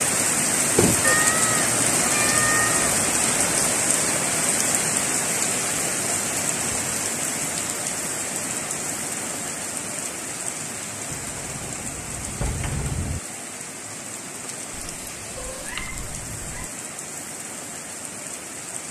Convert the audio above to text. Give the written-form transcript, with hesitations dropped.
(no speech)